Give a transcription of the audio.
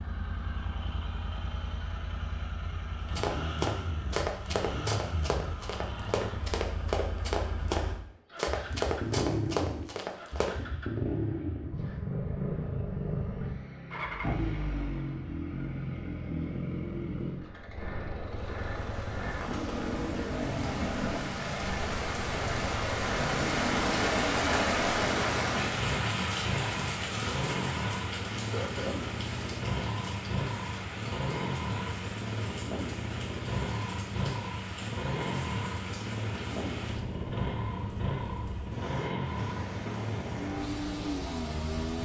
(no speech)